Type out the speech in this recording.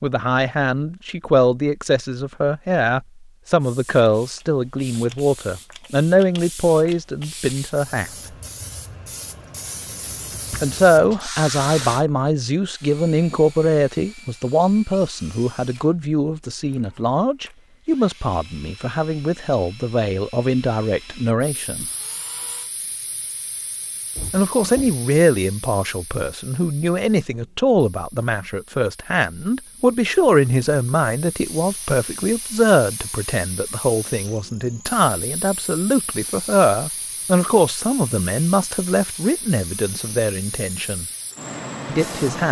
With a high hand she quelled the excesses of her hair, some of the curls still agleam with water, and knowingly poised and pinned her hat. And so, as I by my Zeus-given incorporeity was the one person who had a good view of the scene at large, you must pardon me for having withheld the veil of indirect narration. And of course any really impartial person who knew anything at all about the matter at first hand would be sure in his own mind that it was perfectly absurd to pretend that the whole thing wasn't entirely and absolutely for her. And of course some of the men must have left written evidence of their intention. He dipped his hand